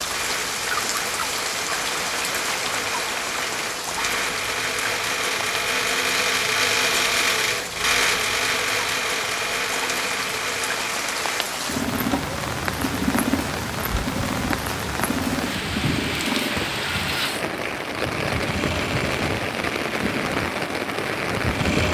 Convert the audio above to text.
(no speech)